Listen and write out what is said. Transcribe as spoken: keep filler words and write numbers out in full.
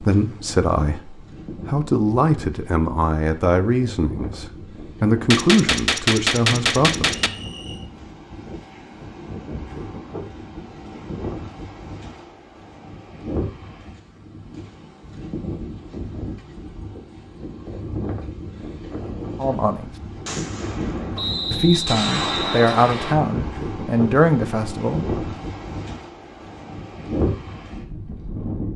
Then said I, "How delighted am I at thy reasonings, and the conclusions to which thou hast brought them." All morning. Feast time, they are out of town, and during the festival,